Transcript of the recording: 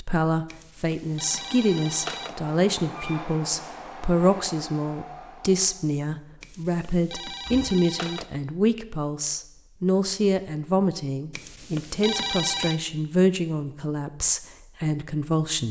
pallor, faintness, giddiness, dilation of pupils, paroxysmal dyspnea, rapid, intermittent and weak pulse, nausea and vomiting, intense prostration verging on collapse, and convulsions.